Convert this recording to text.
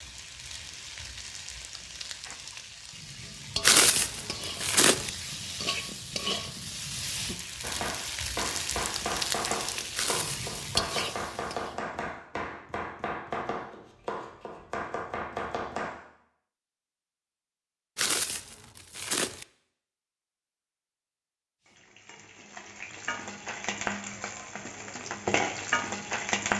(no speech)